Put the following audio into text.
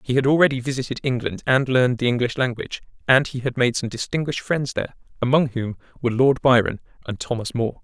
He had already visited England and learned the English language, and he had made some distinguished friends there, among whom were Lord Byron and Thomas More.